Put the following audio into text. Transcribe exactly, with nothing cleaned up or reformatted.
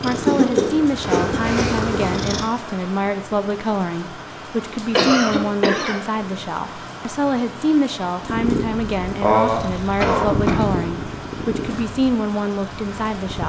Marcella had seen the shell time and time again and often admired its lovely coloring, which could be seen when one looked inside the shell. Marcella had seen the shell time and time again and often admired its lovely coloring, which could be seen when one looked inside the shell.